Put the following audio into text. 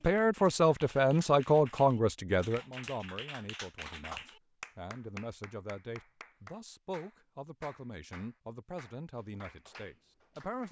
Prepared for self-defense, I called Congress together at Montgomery on April 29th, and in the message of that date, thus spoke of the proclamation of the President of the United States. Apparently